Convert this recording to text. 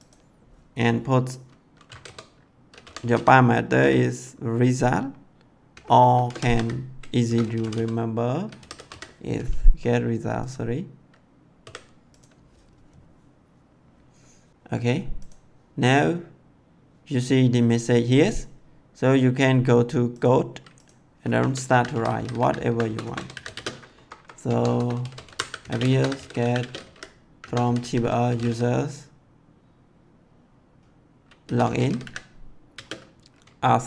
input. Your parameter is result, or can easy to remember is get result. Sorry. Okay. Now you see the message here, so you can go to code and then start to write whatever you want. So I will get from TBR users login as